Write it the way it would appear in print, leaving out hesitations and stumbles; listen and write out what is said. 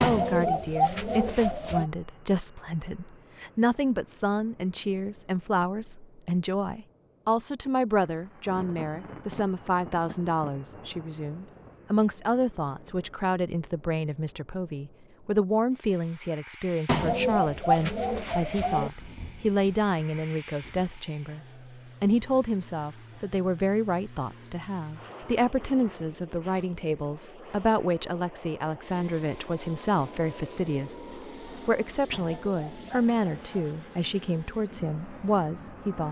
Oh, Guardy dear, it's been splendid, just splendid. Nothing but sun and cheers and flowers and joy. Also to my brother, John Merrick, the sum of $5,000, she resumed. Amongst other thoughts which crowded into the brain of Mr. Povey were the warm feelings he had experienced toward Charlotte when, as he thought, he lay dying in Enrico's death chamber. And he told himself that they were very right thoughts to have. The appurtenances of the writing tables, about which Alexey Alexandrovitch was himself very fastidious, were exceptionally good. Her manner, too, as she came towards him, was, he thought,